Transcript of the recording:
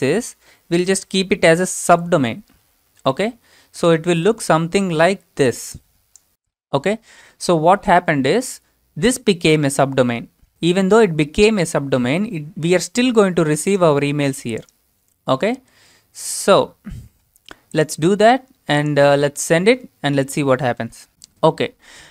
this, we'll just keep it as a subdomain. Okay, so it will look something like this. Okay, so what happened is this became a subdomain. Even though it became a subdomain, we are still going to receive our emails here. Okay, so let's do that and let's send it and let's see what happens. Okay,